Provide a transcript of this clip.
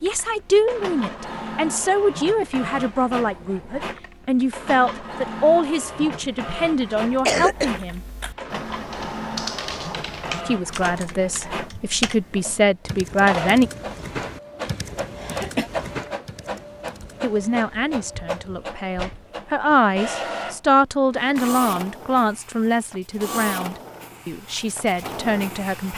Yes, I do mean it. And so would you if you had a brother like Rupert, and you felt that all his future depended on your helping him. She was glad of this, if she could be said to be glad of anything. It was now Annie's turn to look pale. Her eyes, startled and alarmed, glanced from Leslie to the ground. She said, turning to her companion.